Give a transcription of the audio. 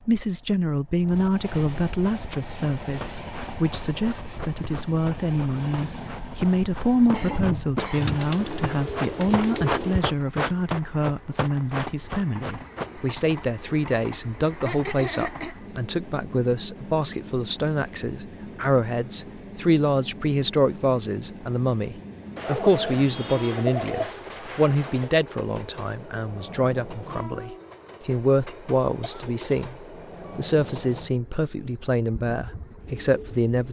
Mrs. General being an article of that lustrous surface which suggests that it is worth any money, he made a formal proposal to be allowed to have the honour and pleasure of regarding her as a member of his family. We stayed there 3 days and dug the whole place up, and took back with us a basket full of stone axes, arrowheads, 3 large prehistoric vases, and a mummy. Of course we used the body of an Indian, one who'd been dead for a long time and was dried up and crumbly. The worthwhile was to be seen. The surfaces seemed perfectly plain and bare, except for the inevitable